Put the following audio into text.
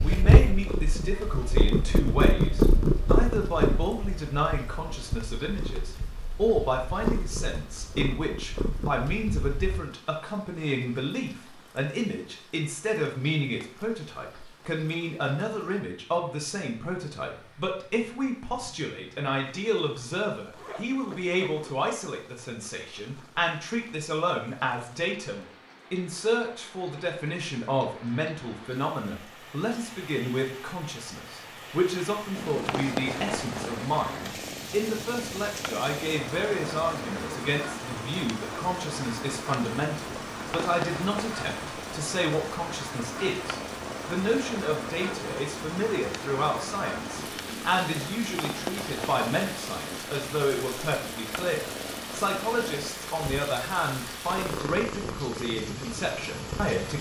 We may meet this difficulty in two ways, either by boldly denying consciousness of images, or by finding a sense in which, by means of a different accompanying belief, an image, instead of meaning its prototype, can mean another image of the same prototype. But if we postulate an ideal observer, he will be able to isolate the sensation and treat this alone as datum. In search for the definition of mental phenomena, let us begin with consciousness, which is often thought to be the essence of mind. In the first lecture, I gave various arguments against the view that consciousness is fundamental, but I did not attempt to say what consciousness is. The notion of data is familiar throughout science, and is usually treated by mental science as though it were perfectly clear. Psychologists, on the other hand, find great difficulty in conception.